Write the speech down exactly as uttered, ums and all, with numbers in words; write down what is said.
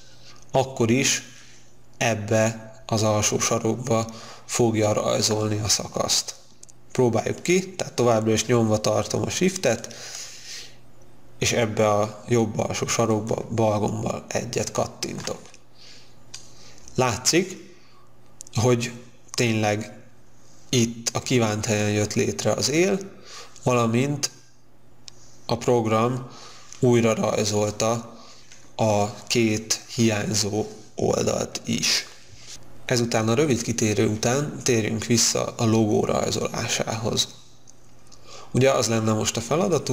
akkor is ebbe az alsó sarokba fogja rajzolni a szakaszt. Próbáljuk ki, tehát továbbra is nyomva tartom a Shiftet, és ebbe a jobb alsó sarokba bal gombbal egyet kattintok. Látszik, hogy tényleg itt a kívánt helyen jött létre az él, valamint a program újra rajzolta a két hiányzó oldalt is. Ezután a rövid kitérő után térjünk vissza a logó rajzolásához. Ugye az lenne most a feladatunk,